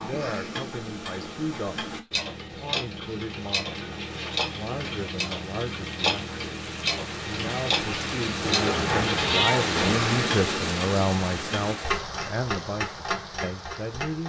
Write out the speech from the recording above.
They are accompanied by 2 dogs, all included models, larger than the largest one. We now proceed to driving and interesting around myself and the bike. Thanks,